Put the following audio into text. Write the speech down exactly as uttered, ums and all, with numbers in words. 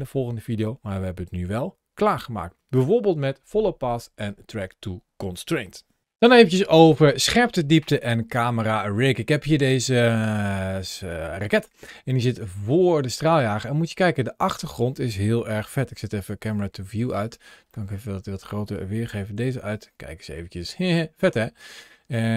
de volgende video, maar we hebben het nu wel klaargemaakt. Bijvoorbeeld met follow path en track to constraint. Dan eventjes over scherpte, diepte en camera rig. Ik heb hier deze uh, raket en die zit voor de straaljager. En moet je kijken, de achtergrond is heel erg vet. Ik zet even camera to view uit. Dan kan ik even wat, wat groter weergeven. Deze uit. Kijk eens eventjes. Vet hè? Uh,